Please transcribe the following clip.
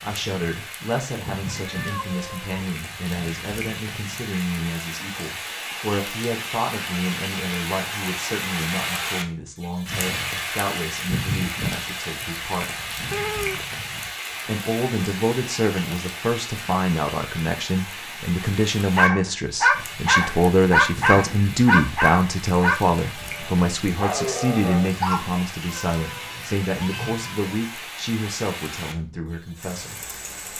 I shuddered, less at having such an infamous companion than at his evidently considering me as his equal, for if he had thought of me in any other light he would certainly not have told me this long tale, doubtless in the belief that I should take his part. An old and devoted servant was the first to find out our connection and the condition of my mistress, and she told her that she felt in duty bound to tell her father, but my sweetheart succeeded in making her promise to be silent, saying that in the course of the week she herself would tell him through her confessor.